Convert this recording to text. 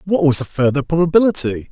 What was a further probability?